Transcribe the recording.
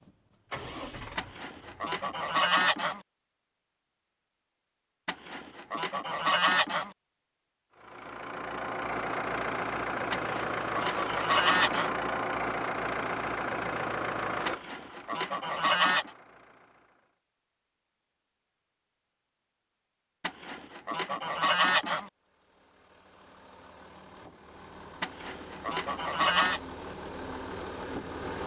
(no speech)